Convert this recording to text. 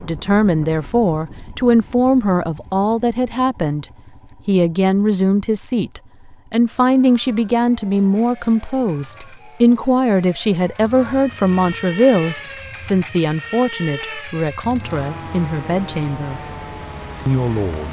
Determined, therefore, to inform her of all that had happened, he again resumed his seat, and finding she began to be more composed, inquired if she had ever heard from Montraville since the unfortunate rencontre in her bedchamber. Your lord,